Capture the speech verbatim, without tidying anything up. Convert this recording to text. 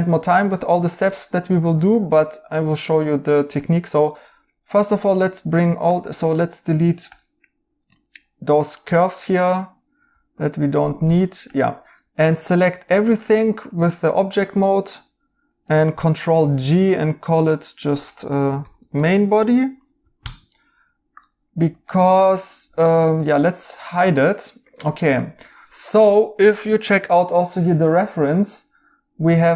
more time with all the steps that we will do, but I will show you the technique. So first of all, let's bring all, so let's delete those curves here that we don't need. Yeah. And select everything with the object mode and control G and call it just uh, main body. Because, um, yeah, let's hide it. Okay. So if you check out also here the reference, we have